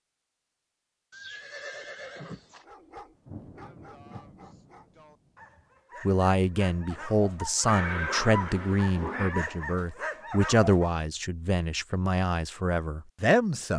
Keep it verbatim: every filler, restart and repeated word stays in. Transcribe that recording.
Will I again behold the sun and tread the green herbage of earth, which otherwise should vanish from my eyes forever? Them, son.